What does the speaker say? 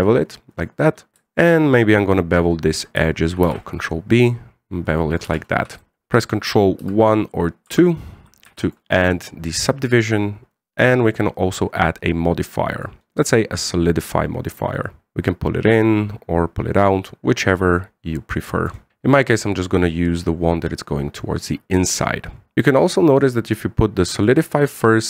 bevel it like that. And maybe I'm going to bevel this edge as well. Control B, bevel it like that. Press Control 1 or 2 to add the subdivision. And we can also add a modifier. Let's say a solidify modifier. We can pull it in or pull it out, whichever you prefer. In my case, I'm just going to use the one that is going towards the inside. You can also notice that if you put the solidify first,